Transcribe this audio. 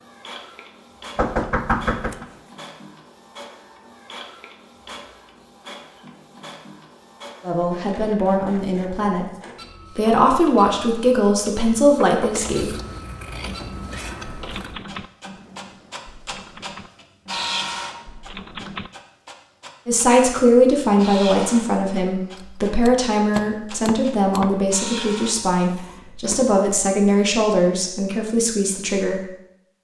Level had been born on the inner planet. They had often watched with giggles the pencil of light that escaped. His sights clearly defined by the lights in front of him, the paratimer centered them on the base of the creature's spine, just above its secondary shoulders, and carefully squeezed the trigger.